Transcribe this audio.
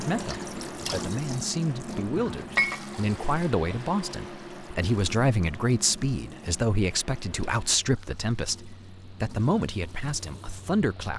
met them, but the man seemed bewildered and inquired the way to Boston, that he was driving at great speed as though he expected to outstrip the tempest, that the moment he had passed him, a thunderclap